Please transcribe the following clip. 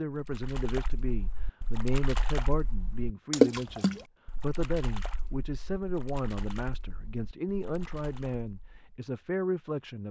Their representative is to be the name of Ted Barton being freely mentioned. But the betting, which is 7-1 on the master against any untried man, is a fair reflection